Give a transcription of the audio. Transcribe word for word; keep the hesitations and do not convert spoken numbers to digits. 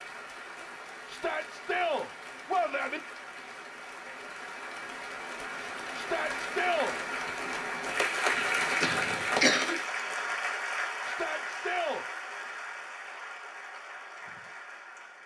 Stand still! Well then, it... Stand still! Stand still!